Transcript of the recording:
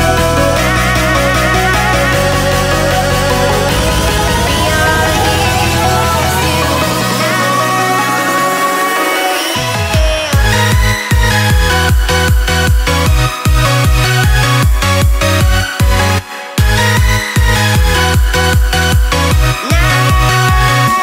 (no speech)